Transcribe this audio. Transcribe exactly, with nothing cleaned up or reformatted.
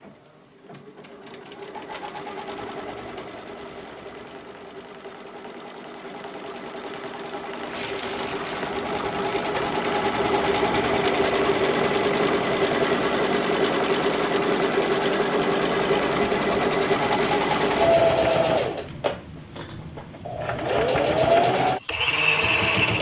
(no speech)